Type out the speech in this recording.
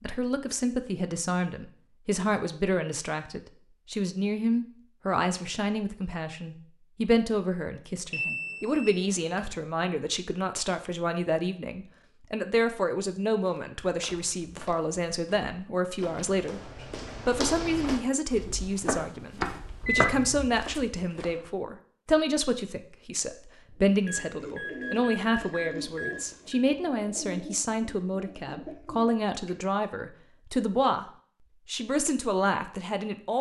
But her look of sympathy had disarmed him. His heart was bitter and distracted. She was near him. Her eyes were shining with compassion. He bent over her and kissed her hand. It would have been easy enough to remind her that she could not start for Joigny that evening, and that therefore it was of no moment whether she received Farlow's answer then or a few hours later. But for some reason he hesitated to use this argument, which had come so naturally to him the day before. "Tell me just what you think," he said, bending his head a little, and only half aware of his words. She made no answer, and he signed to a motor cab, calling out to the driver, "To the Bois." She burst into a laugh that had in it all